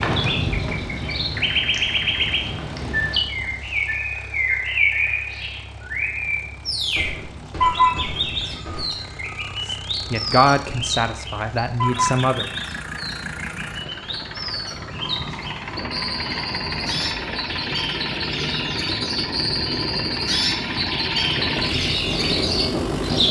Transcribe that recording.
Yet God can satisfy that need some other.